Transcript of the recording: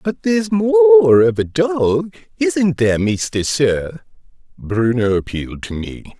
"But there's more of a dog, isn't there, Mr. Sir?" Bruno appealed to me.